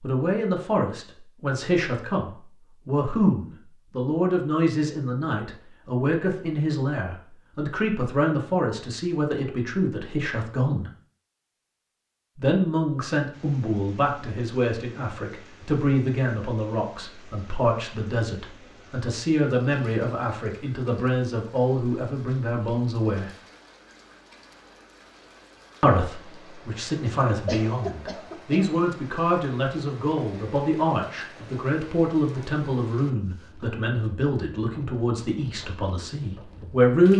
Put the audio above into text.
But away in the forest, whence he shall come, Wahoon, the lord of noises in the night, awaketh in his lair, and creepeth round the forest to see whether it be true that Hish hath gone. Then Mung sent Umbul back to his waste in Afric, to breathe again upon the rocks, and parch the desert, and to sear the memory of Afric into the brains of all who ever bring their bones away. Areth, which signifieth beyond. These words be carved in letters of gold above the arch of the great portal of the temple of Rune, that men have builded looking towards the east upon the sea, where Rune